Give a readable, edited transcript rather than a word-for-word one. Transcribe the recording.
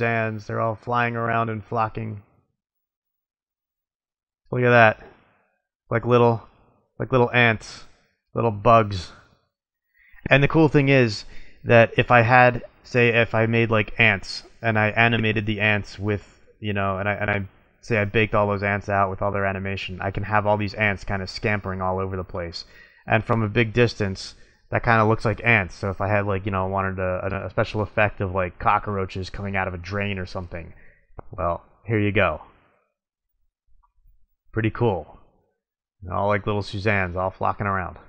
Zans. They're all flying around and flocking. Look at that. Like little ants, little bugs. And the cool thing is that if I had, say, if I made like ants and I animated the ants with, you know, and I say I baked all those ants out with all their animation, I can have all these ants kind of scampering all over the place. And from a big distance, that kind of looks like ants. So if I had, like, you know, wanted a special effect of like cockroaches coming out of a drain or something, well, here you go. Pretty cool. And all like little Suzannes all flocking around.